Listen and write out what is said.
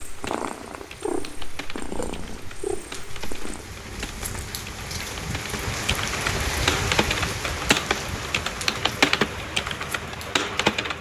(no speech)